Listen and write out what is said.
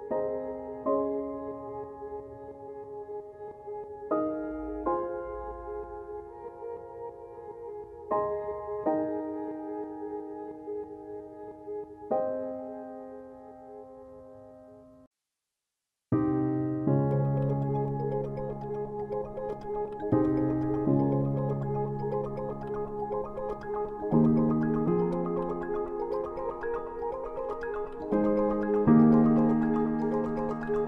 (no speech)